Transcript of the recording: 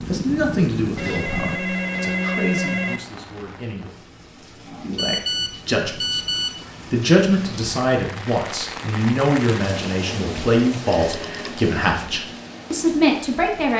has nothing to do with willpower. It's a crazy, useless word anyway. Judgment. The judgment to decide at once when you know your imagination will play you false given half a chance. Submit to break their